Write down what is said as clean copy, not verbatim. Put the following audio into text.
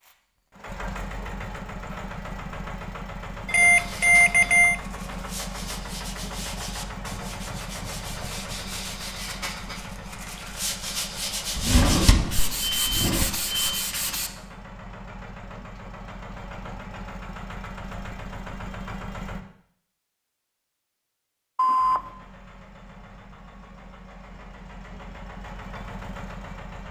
(no speech)